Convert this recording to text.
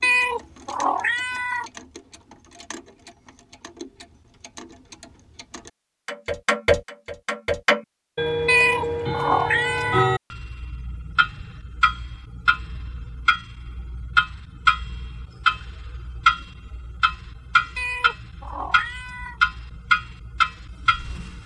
(no speech)